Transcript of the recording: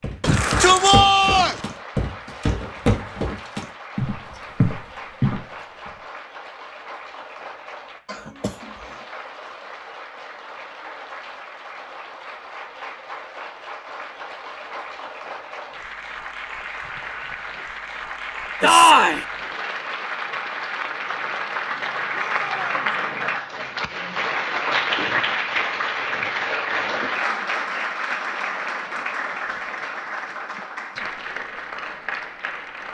2 more! Die!